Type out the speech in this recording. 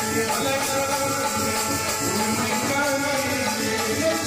(no speech)